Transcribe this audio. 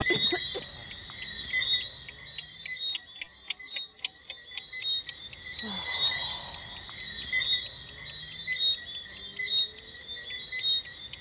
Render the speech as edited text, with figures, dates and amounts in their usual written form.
(no speech)